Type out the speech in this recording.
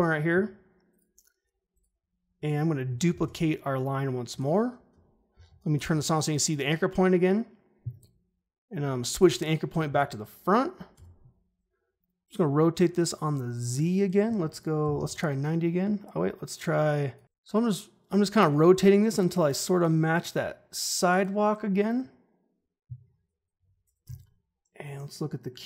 right here. And I'm going to duplicate our line once more. Let me turn this on so you can see the anchor point again. And switch the anchor point back to the front. Just going to rotate this on the Z again. Let's try 90 again. Oh wait, let's try. So I'm just kind of rotating this until I sort of match that sidewalk again. And let's look at the